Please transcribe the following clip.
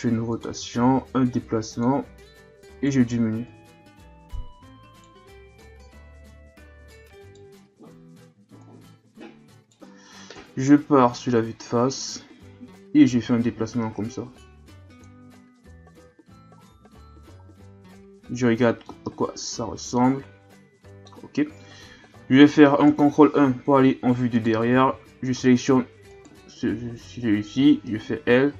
Je fais une rotation, un déplacement et je diminue. Je pars sur la vue de face et je fais un déplacement comme ça. Je regarde à quoi ça ressemble. Ok. Je vais faire un CTRL 1 pour aller en vue de derrière. Je sélectionne celui-ci, je fais L.